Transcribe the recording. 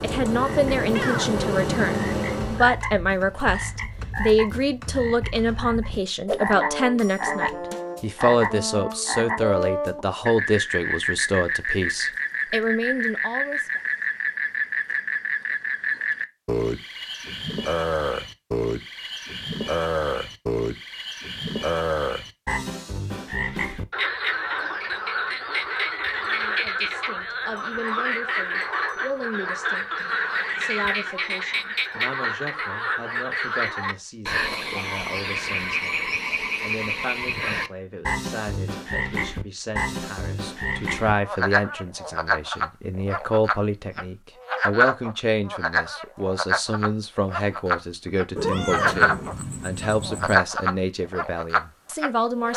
It had not been their intention to return, but at my request, they agreed to look in upon the patient about 10 the next night. He followed this up so thoroughly that the whole district was restored to peace. It remained in all respects. Of even wonderfully, willingly distinct syllabification. Mama Joffre had not forgotten the season in their oldest son's name, and in a family conclave it was decided that he should be sent to Paris to try for the entrance examination in the École Polytechnique. A welcome change from this was a summons from headquarters to go to Timbuktu and help suppress a native rebellion. Valdemar